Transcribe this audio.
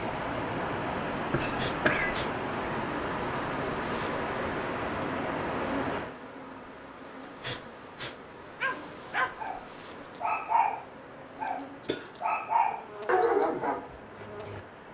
(no speech)